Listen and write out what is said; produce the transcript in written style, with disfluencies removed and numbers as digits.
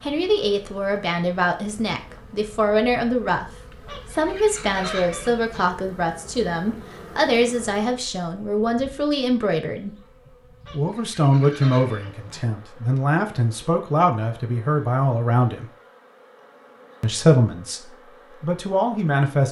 Henry VIII wore a band about his neck, the forerunner of the ruff. Some of his bands were of silver cloth with ruffs to them. Others, as I have shown, were wonderfully embroidered. Wolverstone looked him over in contempt, then laughed and spoke loud enough to be heard by all around him. Settlements, but to all he manifested